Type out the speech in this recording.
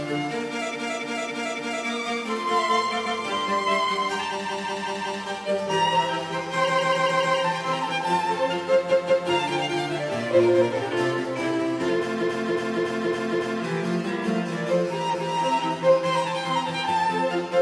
(no speech)